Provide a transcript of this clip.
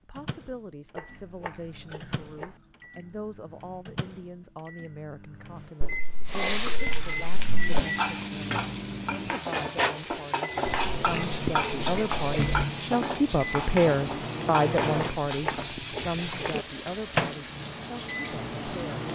The possibilities of civilization in Peru, and those of all the Indians on the American continent, were limited to lack of domestic land. Some divide to one party, some that the other party shall keep up repairs.